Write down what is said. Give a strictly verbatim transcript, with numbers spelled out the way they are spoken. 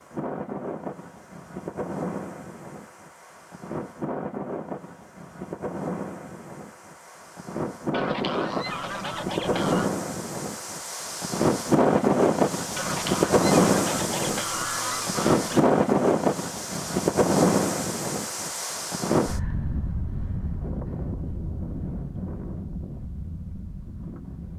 (no speech)